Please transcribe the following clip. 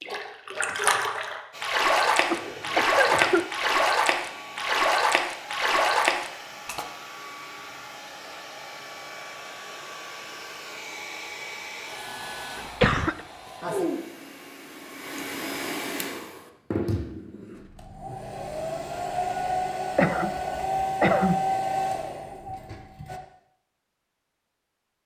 (no speech)